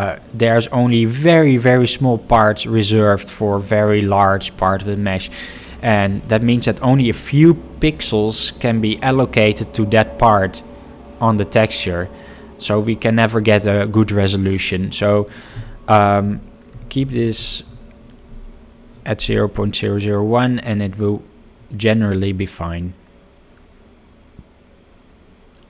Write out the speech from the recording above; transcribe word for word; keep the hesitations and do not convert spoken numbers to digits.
Uh, there's only very, very small parts reserved for very large part of the mesh. And that means that only a few pixels can be allocated to that part on the texture. So we can never get a good resolution. So um, keep this at zero point zero zero one and it will generally be fine.